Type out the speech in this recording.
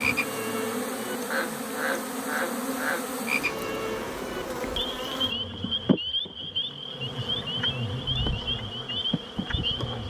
(no speech)